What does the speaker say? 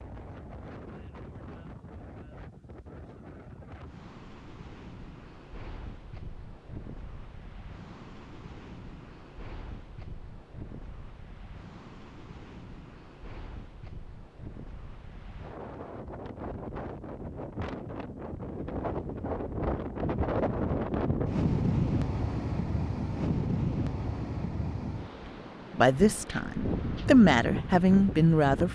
By this time, the matter having been rather